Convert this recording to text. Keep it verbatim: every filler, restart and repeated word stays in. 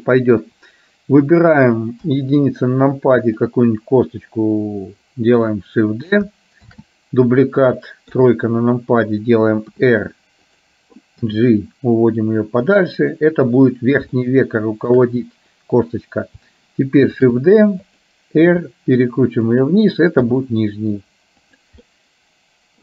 пойдет. Выбираем единицы на нампаде, какую-нибудь косточку, делаем Shift-D. Дубликат тройка на нампаде, делаем R, G, уводим ее подальше. Это будет верхний векор руководить косточка. Теперь Shift-D, R, перекручиваем ее вниз, это будет нижний.